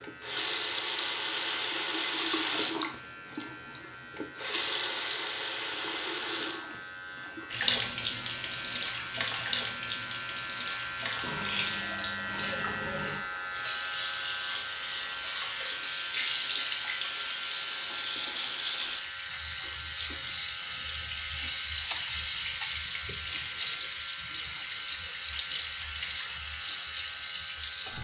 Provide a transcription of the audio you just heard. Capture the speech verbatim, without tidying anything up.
(no speech)